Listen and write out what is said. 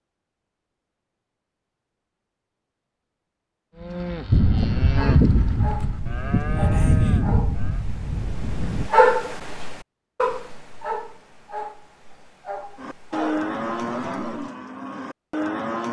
(no speech)